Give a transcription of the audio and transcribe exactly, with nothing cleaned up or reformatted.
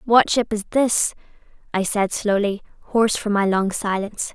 "What ship is this?" I said slowly, hoarse from my long silence.